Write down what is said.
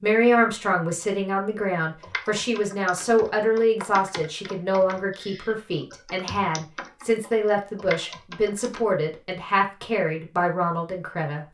Mary Armstrong was sitting on the ground, for she was now so utterly exhausted she could no longer keep her feet, and had, since they left the bush, been supported and half carried by Ronald and Greta.